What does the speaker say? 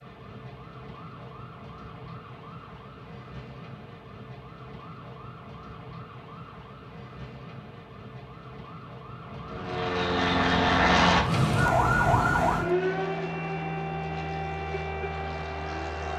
(no speech)